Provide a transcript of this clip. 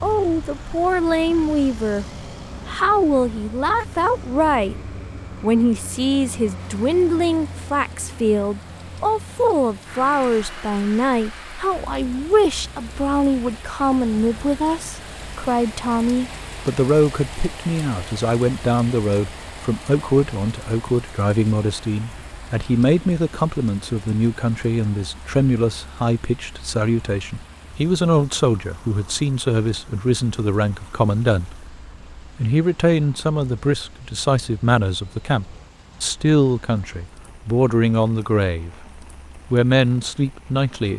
Oh, the poor lame weaver! How will he laugh outright when he sees his dwindling flax field all full of flowers by night? How I wish a brownie would come and live with us, cried Tommy. But the rogue had picked me out as I went down the road from Oakwood on to Oakwood, driving Modestine, and he made me the compliments of the new country in this tremulous, high-pitched salutation. He was an old soldier who had seen service and risen to the rank of commandant, and he retained some of the brisk, decisive manners of the camp. Still country, bordering on the grave, where men sleep nightly